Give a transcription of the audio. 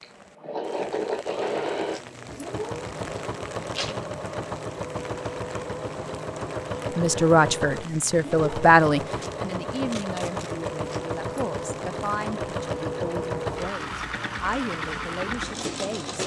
Mr. Rochford and Sir Philip battling, and in the evening I am to be related to La Course, the fine picture of the golden rose. I hear that the ladyship's face